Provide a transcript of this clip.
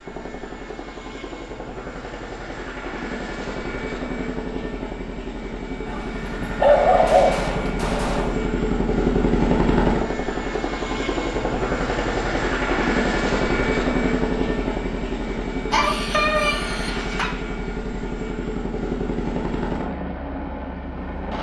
(no speech)